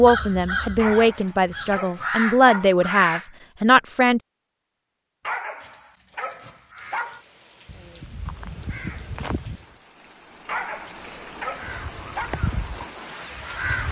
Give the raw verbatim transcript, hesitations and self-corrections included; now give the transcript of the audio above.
wolf in them had been awakened by the struggle, and blood they would have, and not frantic.